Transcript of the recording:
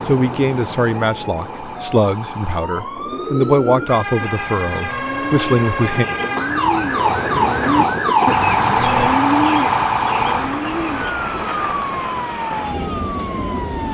So we gained a sorry matchlock, slugs, and powder. Then the boy walked off over the furrow, whistling with his hand.